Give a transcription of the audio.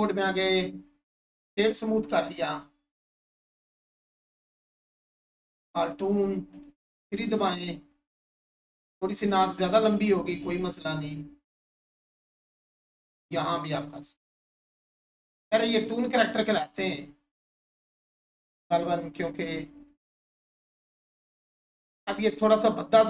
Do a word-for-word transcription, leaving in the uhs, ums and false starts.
Mode में आ गए, shade smooth कर लिया, कार्टून थ्री दबाएं, थोड़ी सी नाक ज्यादा लंबी होगी कोई मसला नहीं, यहाँ भी आप कर सकते हैं। ये टूल कैरेक्टर कहलाते हैं गालबन, क्योंकि अब ये थोड़ा सा भद्दा